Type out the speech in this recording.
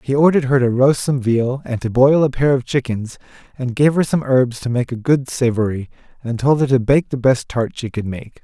He ordered her to roast some veal and to boil a pair of chickens, and gave her some herbs to make a good savory, and then told her to bake the best tart she could make.